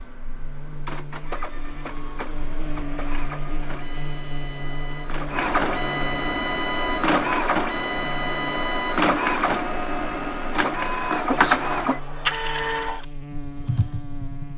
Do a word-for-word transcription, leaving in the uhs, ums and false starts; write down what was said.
(no speech)